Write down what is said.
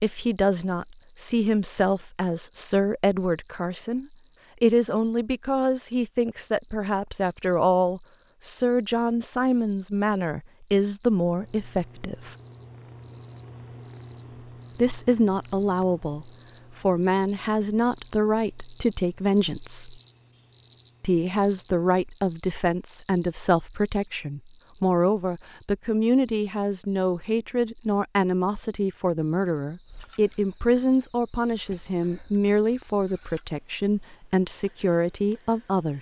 if he does not see himself as Sir Edward Carson, it is only because he thinks that perhaps after all Sir John Simon's manner is the more effective. This is not allowable, for man has not the right to take vengeance. He has the right of defense and of self-protection. Moreover, the community has no hatred nor animosity for the murderer. It imprisons or punishes him merely for the protection and security of others.